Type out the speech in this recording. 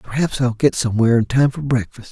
Perhaps I'll get somewhere in time for breakfast.